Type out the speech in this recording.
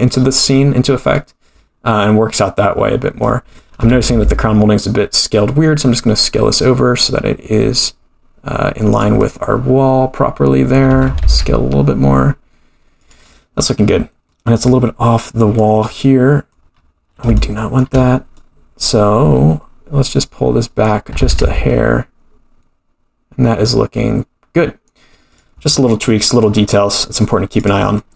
into the scene, into effect, and works out that way a bit more. I'm noticing that the crown molding is a bit scaled weird, so I'm just going to scale this over so that it is in line with our wall properly there. Scale a little bit more. That's looking good. And it's a little bit off the wall here. We do not want that. So let's just pull this back just a hair. And that is looking good. Just little tweaks, little details. It's important to keep an eye on.